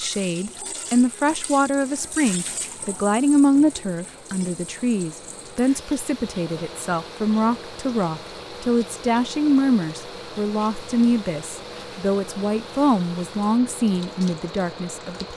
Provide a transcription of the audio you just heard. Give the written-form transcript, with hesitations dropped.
shade, and the fresh water of a spring that, gliding among the turf under the trees, thence precipitated itself from rock to rock till its dashing murmurs were lost in the abyss, though its white foam was long seen amid the darkness of the